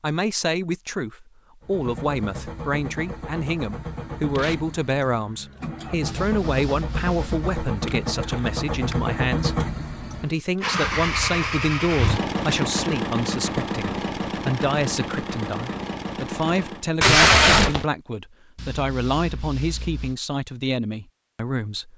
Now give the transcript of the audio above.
I may say with truth, all of Weymouth, Braintree, and Hingham, who were able to bear arms. He has thrown away one powerful weapon to get such a message into my hands, and he thinks that once safe within doors I shall sleep unsuspecting, and die as Sir Crichton died. At 5 telegraphed Captain Blackwood that I relied upon his keeping sight of the enemy in my rooms.